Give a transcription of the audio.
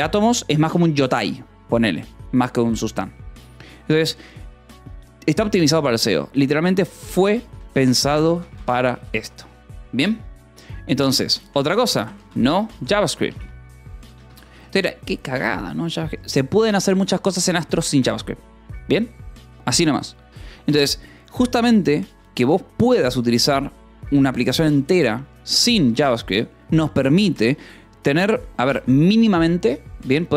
átomos es más como un yotai, ponele, más que un sustan. Entonces, está optimizado para el SEO. Literalmente fue pensado para esto. ¿Bien? Entonces, otra cosa, no JavaScript. Entonces, qué cagada, ¿no? Se pueden hacer muchas cosas en Astro sin JavaScript. ¿Bien? Así nomás. Entonces, justamente que vos puedas utilizar una aplicación entera sin JavaScript nos permite tener, a ver, mínimamente, bien,